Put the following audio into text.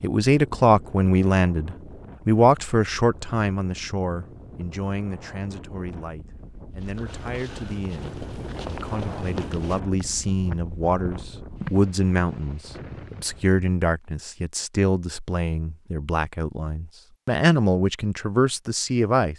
It was 8 o'clock when we landed. We walked for a short time on the shore, enjoying the transitory light, and then retired to the inn and contemplated the lovely scene of waters, woods, and mountains, obscured in darkness, yet still displaying their black outlines. An animal which can traverse the sea of ice